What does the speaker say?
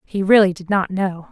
He really did not know.